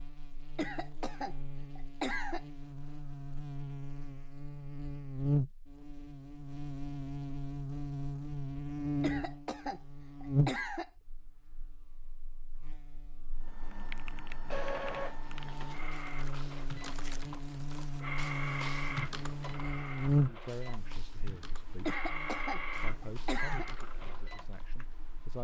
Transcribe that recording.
I'm very anxious to hear this speech. I pose any particular dissatisfaction, as I